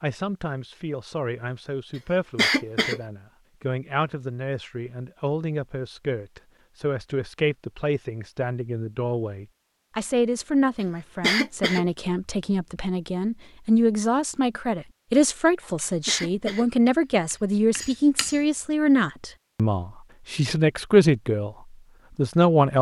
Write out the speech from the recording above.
I sometimes feel sorry I'm so superfluous here, said Anna, going out of the nursery and holding up her skirt so as to escape the plaything standing in the doorway. I say it is for nothing, my friend, said Manicamp, taking up the pen again, and you exhaust my credit. It is frightful, said she, that one can never guess whether you are speaking seriously or not. Ma, she's an exquisite girl. There's no one else